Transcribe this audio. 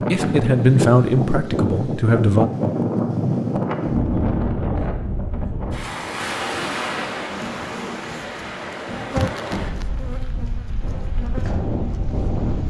If it had been found impracticable to have developed